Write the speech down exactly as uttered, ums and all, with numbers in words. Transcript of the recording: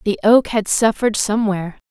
The oak had suffered somewhere.